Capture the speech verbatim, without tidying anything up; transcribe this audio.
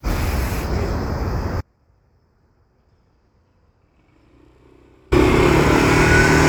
(no speech)